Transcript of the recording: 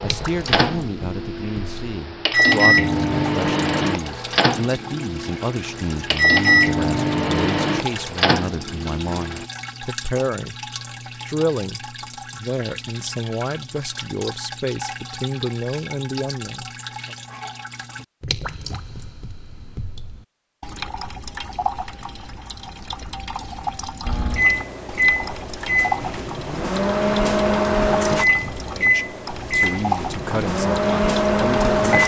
I steered before me out of the green sea, throbbing with refreshing breeze, and let these and other streams relieved the last few days chase one another through my mind, preparing, thrilling, there in some wide vestibule of space between the known and the unknown. To cut himself on